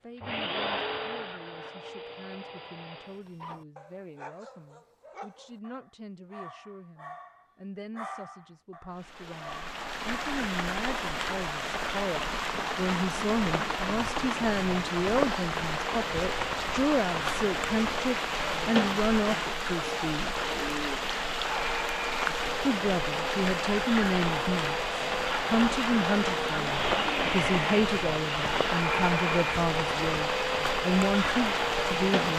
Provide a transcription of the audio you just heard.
Fagin grinned horribly as he shook hands with him and told him he was very welcome, which did not tend to reassure him. And then the sausages were passed around. You can imagine Elvis' horror when he saw him thrust his hand into the old gentleman's pocket, draw out a silk handkerchief, and run off at full speed. The brother, who had taken the name of Max, hunted and hunted for him, because he hated Oliver on account of their father's will, and wanted to do him